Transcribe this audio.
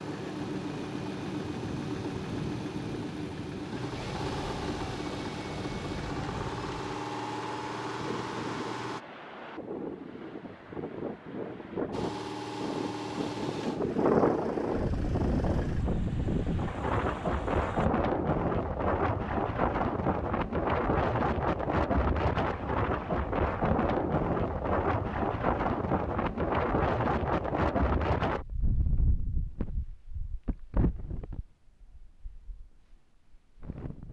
(no speech)